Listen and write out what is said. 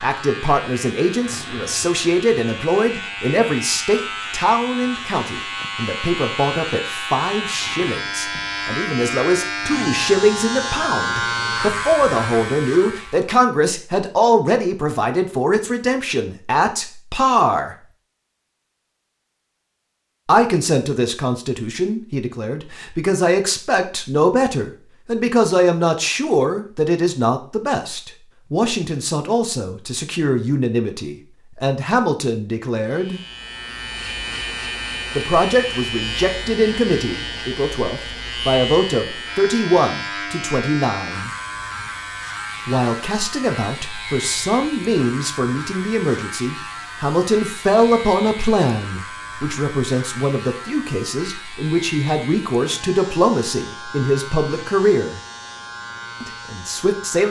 Active partners and agents are associated and employed in every state, town, and county, and the paper bought up at 5 shillings, and even as low as 2 shillings in the pound, before the holder knew that Congress had already provided for its redemption at par. "I consent to this Constitution," he declared, "because I expect no better, and because I am not sure that it is not the best." Washington sought also to secure unanimity, and Hamilton declared, "The project was rejected in committee, April 12th, by a vote of 31 to 29. While casting about for some means for meeting the emergency, Hamilton fell upon a plan which represents one of the few cases in which he had recourse to diplomacy in his public career. And swift sailing